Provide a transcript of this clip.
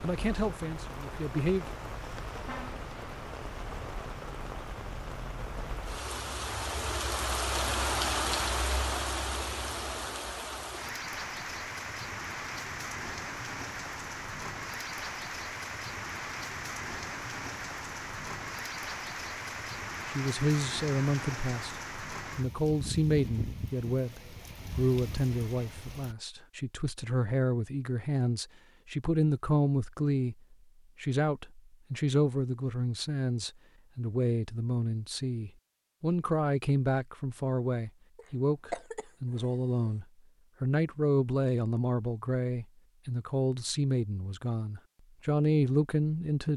But I can't help, fans. If you behave. She was his ere a month had passed, and the cold sea maiden he had wed grew a tender wife at last. She twisted her hair with eager hands, she put in the comb with glee. She's out, and she's over the glittering sands, and away to the moaning sea. One cry came back from far away. He woke, and was all alone. Her night robe lay on the marble grey, and the cold sea maiden was gone. Johnny, looking into